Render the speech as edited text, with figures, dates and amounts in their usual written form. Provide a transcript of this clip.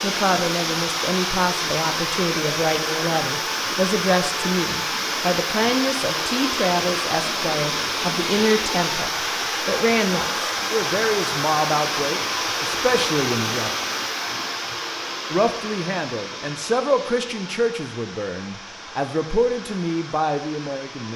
Your father never missed any possible opportunity of writing a letter. It was addressed to me by the kindness of T. Travers, Esquire, of the Inner Temple. It ran thus. There were various mob outbreaks, especially in Europe, roughly handled, and several Christian churches were burned, as reported to me by the American